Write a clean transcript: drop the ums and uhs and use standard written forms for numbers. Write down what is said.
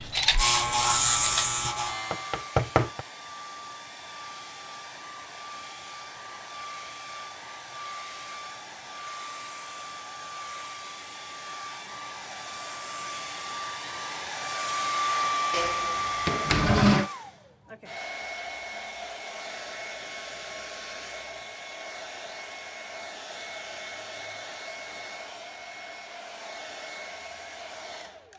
(no speech)